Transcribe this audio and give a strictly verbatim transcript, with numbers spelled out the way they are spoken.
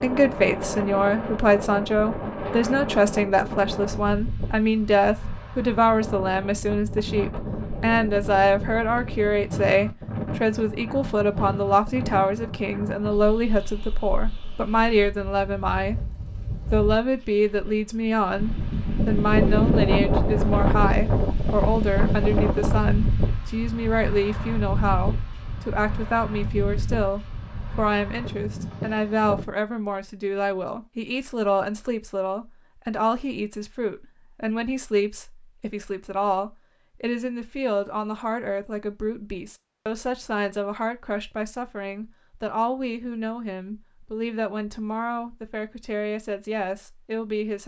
In good faith, senor, replied Sancho. There's no trusting that fleshless one, I mean Death, who devours the lamb as soon as the sheep, and, as I have heard our curate say, treads with equal foot upon the lofty towers of kings and the lowly huts of the poor. But mightier than Love am I, though Love it be that leads me on, then my known lineage is more high, or older, underneath the sun. To use me rightly few know how, to act without me fewer still, for I am Interest, and I vow for evermore to do thy will. He eats little and sleeps little, and all he eats is fruit, and when he sleeps, if he sleeps at all, it is in the field on the hard earth like a brute beast. Shows such signs of a heart crushed by suffering, that all we who know him believe that when tomorrow the fair Quiteria says yes, it will be his